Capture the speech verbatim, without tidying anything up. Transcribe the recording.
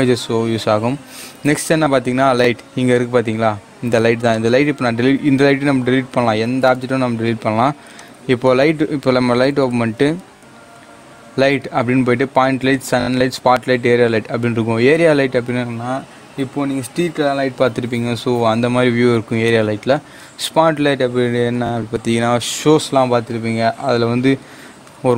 So use ஆகும். Next என்ன பார்த்தீங்கன்னா லைட். இங்கே இருக்குது பார்த்தீங்களா, இந்த லைட் தான். இந்த லைட் இப்போ நான் டெலிட் இந்த லைட்டு நம்ம டெலிட் பண்ணலாம், எந்த ஆப்ஜெக்ட்டும் நம்ம டெலிட் பண்ணலாம். இப்போது லைட் இப்போ நம்ம லைட் ஓப்பன் பண்ணிட்டு லைட் அப்படின்னு போய்ட்டு point light, Sun light, spot light, area light அப்படின்னு இருக்கும். ஏரியா லைட் அப்படின்னா இப்போது நீங்கள் ஸ்ட்ரீட்டில் லைட் பார்த்துருப்பீங்க, ஸோ அந்த மாதிரி வியூ இருக்கும் ஏரியா லைட்டில். ஸ்பாட் லைட் அப்படி என்ன பார்த்தீங்கன்னா ஷோஸ்லாம் பார்த்துருப்பீங்க, அதில் வந்து ஒரு